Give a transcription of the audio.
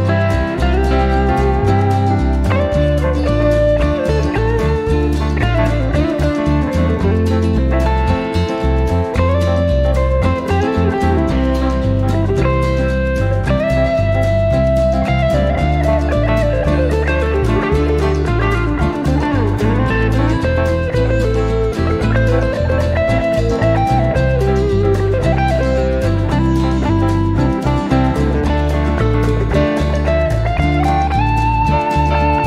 (no speech)